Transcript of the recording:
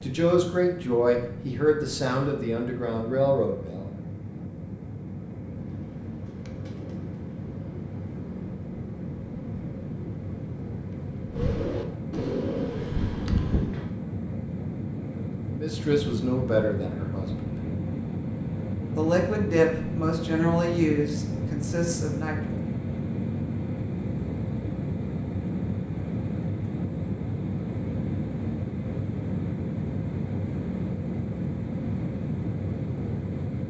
To Joe's great joy, he heard the sound of the Underground Railroad bell. Mistress was no better than her husband. The liquid dip most generally used consists of nitrogen.